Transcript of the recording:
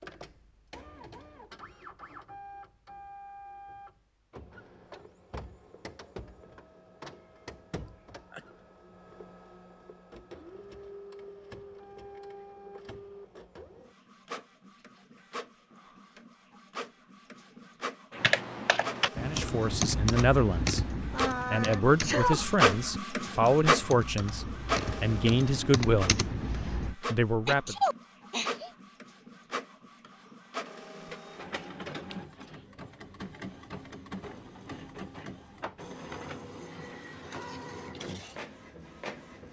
Spanish forces in the Netherlands, and Edward, with his friends, followed his fortunes and gained his goodwill. They were rapid.